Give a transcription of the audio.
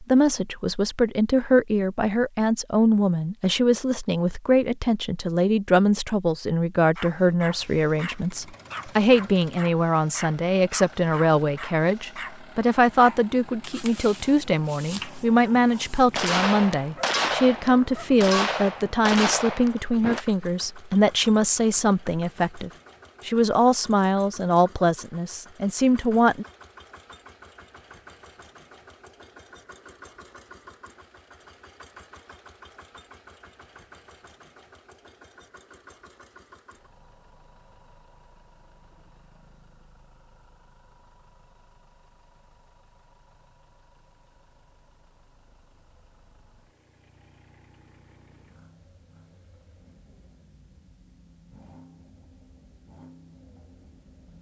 The message was whispered into her ear by her aunt's own woman, as she was listening with great attention to Lady Drummond's troubles in regard to her nursery arrangements. "I hate being anywhere on Sunday except in a railway carriage, but if I thought the Duke would keep me till Tuesday morning, we might manage Peltry on Monday." She had come to feel that the time was slipping between her fingers, and that she must say something effective. She was all smiles and all pleasantness, and seemed to want